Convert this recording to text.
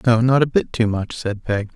Oh, not a bit too much, said Peg.